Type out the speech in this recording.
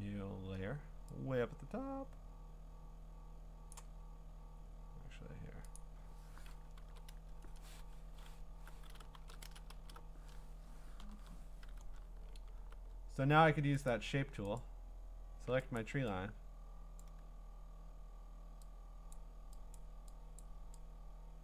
New layer way up at the top. Actually, here. So now I could use that shape tool. Select my tree line.